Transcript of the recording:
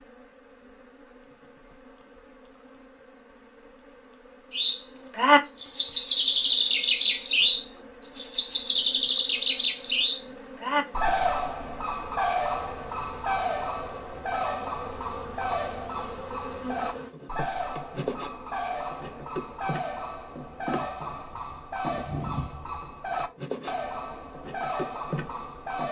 Right. Right.